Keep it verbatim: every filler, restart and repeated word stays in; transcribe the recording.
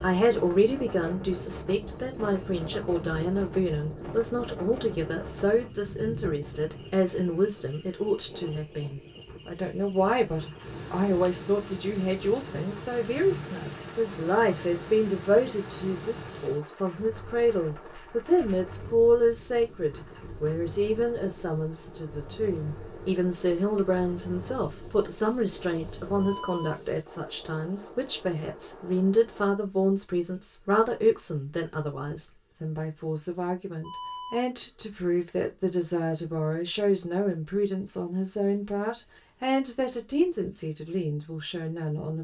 I had already begun to suspect that my friendship for Diana Vernon was not altogether so disinterested as in wisdom it ought to have been. I don't know why, but I always thought that you had your things so very snug. His life has been devoted to this cause from his cradle. With him its call is sacred, were it even a summons to the tomb. Even Sir Hildebrand himself put some restraint upon his conduct at such times, which perhaps rendered Father Vaughan's presence rather irksome than otherwise. And by force of argument, and to prove that the desire to borrow shows no imprudence on his own part, and that a tendency to lend will show none on the